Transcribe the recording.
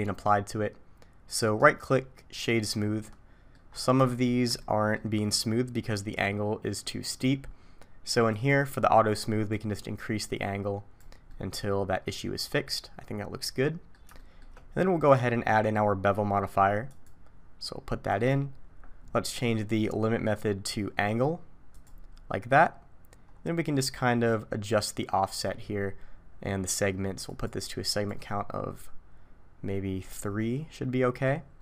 applied to it. So right click, shade smooth. Some of these aren't being smooth because the angle is too steep. So in here for the auto smooth, we can just increase the angle until that issue is fixed. I think that looks good. And then we'll go ahead and add in our bevel modifier. So we'll put that in. Let's change the limit method to angle, like that. Then we can just kind of adjust the offset here and the segments. We'll put this to a segment count of maybe 3 should be okay.